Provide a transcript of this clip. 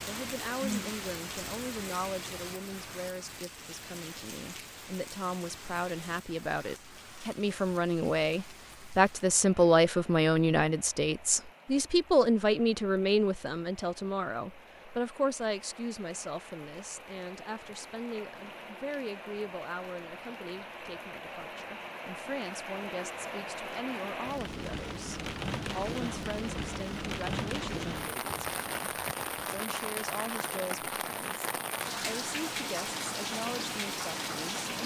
There had been hours in England when only the knowledge that a woman's rarest gift was coming to me, and that Tom was proud and happy about it, kept me from running away, back to the simple life of my own United States. These people invite me to remain with them until tomorrow, but of course I excuse myself from this, and after spending a very agreeable hour in their company, take my departure. In France, one guest speaks to any or all of the others. All one's friends extend congratulations on the guest. One shares all his joys with friends. I received the guests, acknowledged the instructions,